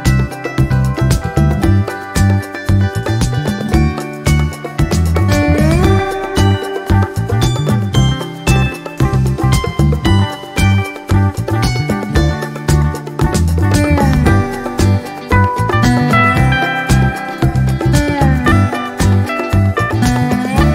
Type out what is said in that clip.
(no speech)